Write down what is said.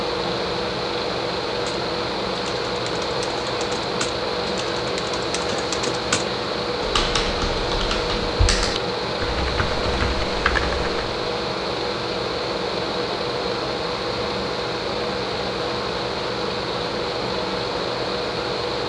(no speech)